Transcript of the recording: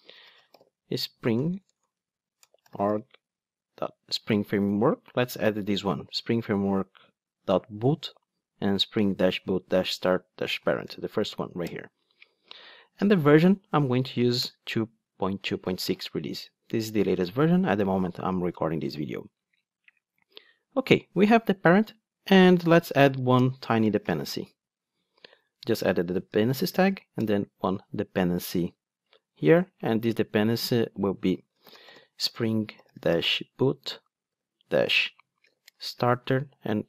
Spring org.spring framework. Let's add this one, spring framework.boot and spring-boot-start-parent, the first one right here. And the version I'm going to use 2.2.6 release. This is the latest version at the moment I'm recording this video. Okay, we have the parent, and let's add one tiny dependency. Just added the dependencies tag and then one dependency here, and this dependency will be spring-boot-starter and